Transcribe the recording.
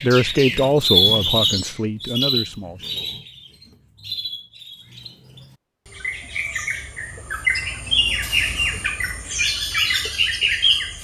There escaped also of Hawkins' fleet another small ship.